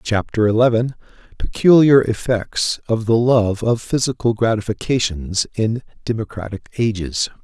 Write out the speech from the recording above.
Chapter 11. Peculiar Effects of the Love of Physical Gratifications in Democratic Ages.